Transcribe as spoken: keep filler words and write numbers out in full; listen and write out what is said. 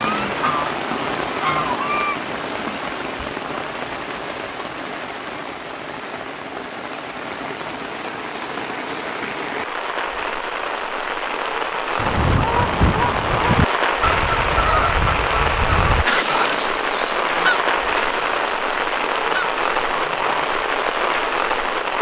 (no speech)